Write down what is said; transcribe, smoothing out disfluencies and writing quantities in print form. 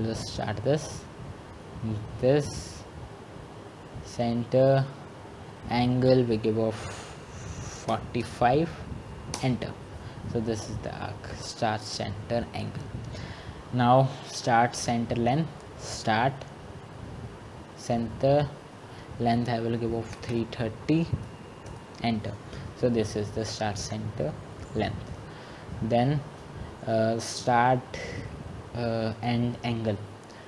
Just start this center angle we give of 45, enter. So this is the arc, start center angle. Now start center length, start center length I will give of 330, enter. So this is the start center length. Then start end angle,